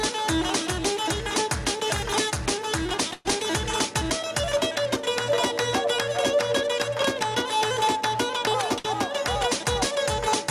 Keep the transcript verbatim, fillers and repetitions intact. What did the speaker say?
(no speech)